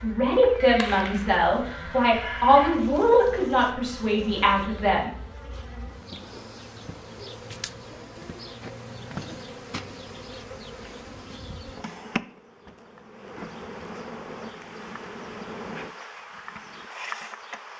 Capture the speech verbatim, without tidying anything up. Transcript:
Ready them, mademoiselle? Why, all the world could not persuade me out of them.